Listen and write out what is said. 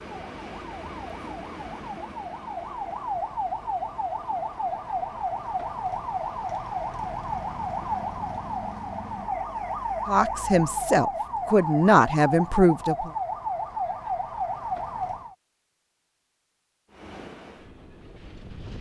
Cox himself could not have improved upon.